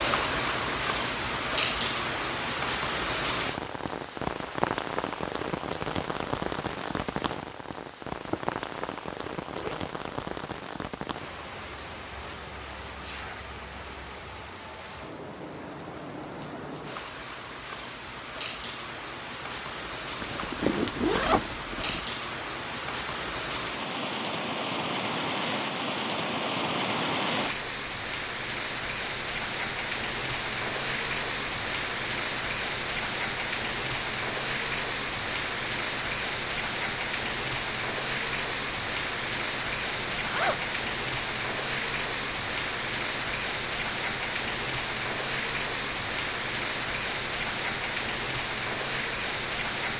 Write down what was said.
(no speech)